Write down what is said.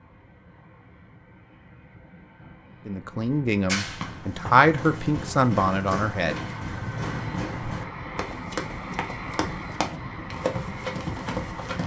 in the clean gingham and tied her pink sunbonnet on her head.